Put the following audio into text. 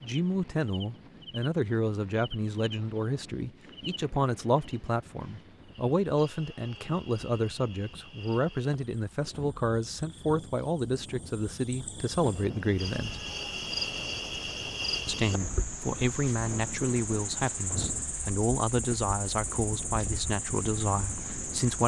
Jimmu Tenno, and other heroes of Japanese legend or history, each upon its lofty platform. A white elephant and countless other subjects were represented in the festival cars sent forth by all the districts of the city to celebrate the great event. Stand, for every man naturally wills happiness, and all other desires are caused by this natural desire, since what